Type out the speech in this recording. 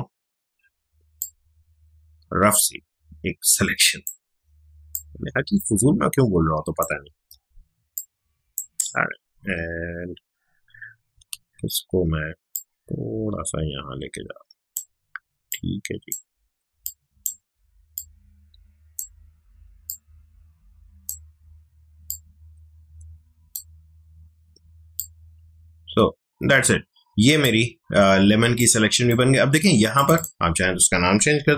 Rough सी एक selection. मैं हर चीज फजूल में क्यों बोल रहा हूँ तो पता नहीं। एंड इसको मैं थोड़ा सा यहाँ लेके जा, ठीक है जी। So that's it. ये मेरी लेमन की सिलेक्शन भी बन गई। अब देखें यहाँ पर आप चाहें तो उसका नाम चेंज कर